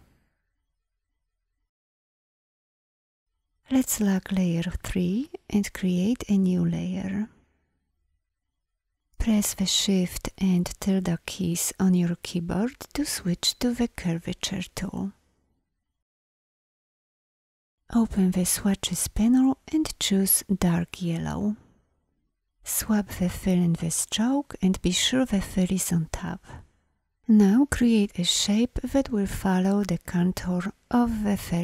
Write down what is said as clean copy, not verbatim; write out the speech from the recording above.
Let's select layer 3 and create a new layer. Press the Shift and tilde keys on your keyboard to switch to the curvature tool. Open the swatches panel and choose dark yellow. Swap the fill in the stroke and be sure the fill is on top. Now create a shape that will follow the contour of the fill